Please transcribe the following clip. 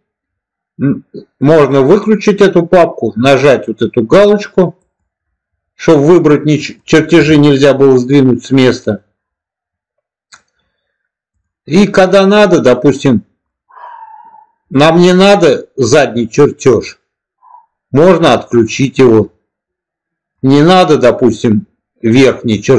Можно выключить эту папку, нажать вот эту галочку, чтобы выбрать чертежи нельзя было сдвинуть с места. И когда надо, допустим, нам не надо задний чертеж, можно отключить его. Не надо, допустим, верхний чертеж.